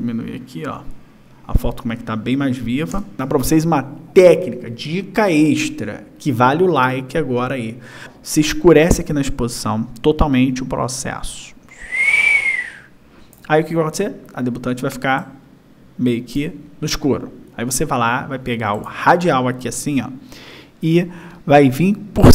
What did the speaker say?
Diminuir aqui, ó. A foto como é que tá bem mais viva. Dá pra vocês uma técnica, dica extra, que vale o like agora aí. Se escurece aqui na exposição totalmente o processo. Aí o que vai acontecer? A debutante vai ficar meio que no escuro. Aí você vai lá, vai pegar o radial aqui assim, ó, e vai vir por